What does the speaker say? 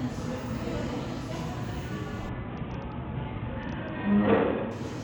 (no speech)